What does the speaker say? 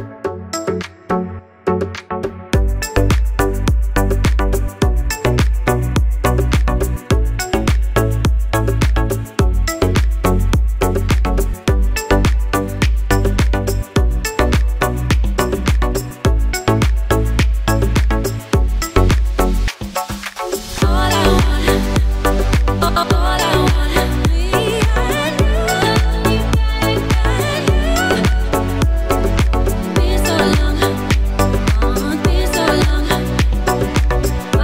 (no speech)